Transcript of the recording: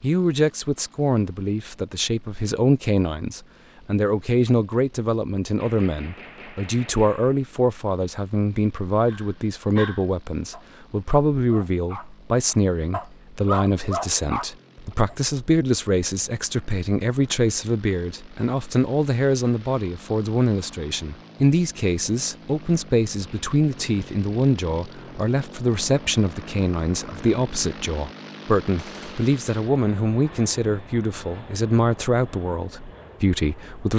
He who rejects with scorn the belief that the shape of his own canines, and their occasional great development in other men, are due to our early forefathers having been provided with these formidable weapons, will probably reveal, by sneering, the line of his descent. The practice of beardless races extirpating every trace of a beard, and often all the hairs on the body, affords one illustration. In these cases, open spaces between the teeth in the one jaw are left for the reception of the canines of the opposite jaw. Burton believes that a woman whom we consider beautiful is admired throughout the world. Beauty, with